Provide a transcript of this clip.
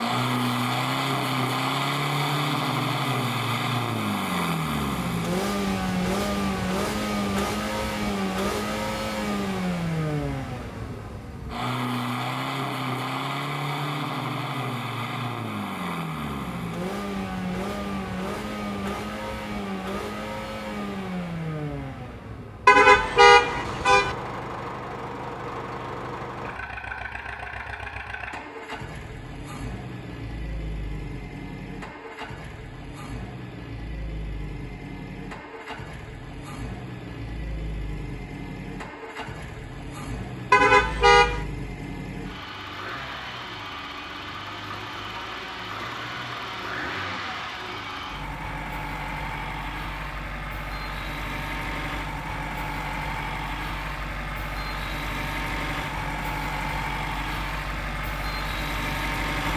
(no speech)